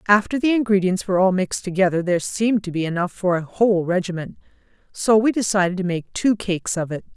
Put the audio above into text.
After the ingredients were all mixed together, there seemed to be enough for a whole regiment, so we decided to make 2 cakes of it.